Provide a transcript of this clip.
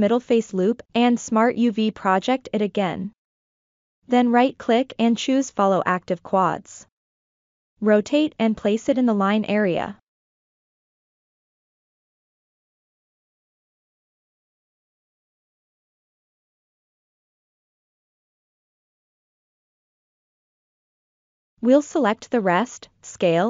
middle face loop and Smart UV project it again. Then right-click and choose Follow Active Quads. Rotate and place it in the line area. We'll select the rest, scale,